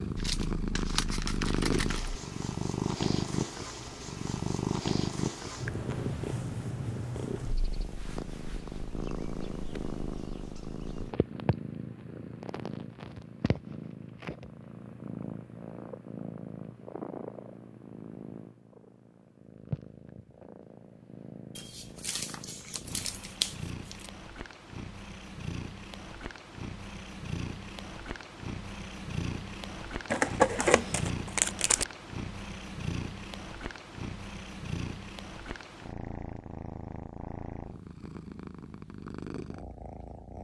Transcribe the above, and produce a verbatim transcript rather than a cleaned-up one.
(no speech)